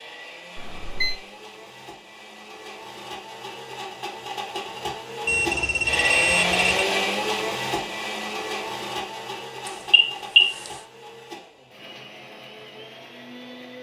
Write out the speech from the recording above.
(no speech)